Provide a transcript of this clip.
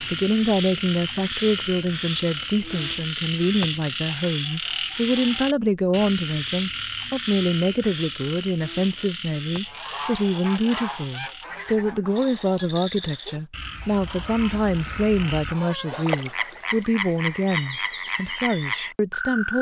beginning by making their factories, buildings and sheds decent and convenient like their homes, they would infallibly go on to make them not merely negatively good, inoffensive maybe, but even beautiful, so that the glorious art of architecture, now for some time slain by commercial greed, would be born again, and flourish. It stamped